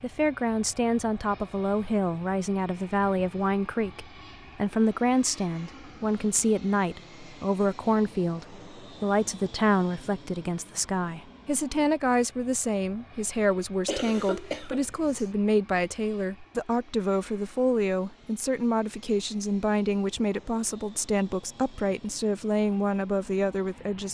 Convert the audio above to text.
The fairground stands on top of a low hill rising out of the valley of Wine Creek, and from the grandstand, one can see at night, over a cornfield, the lights of the town reflected against the sky. His satanic eyes were the same, his hair was worse tangled, but his clothes had been made by a tailor. The octavo for the folio, and certain modifications in binding which made it possible to stand books upright instead of laying one above the other with edges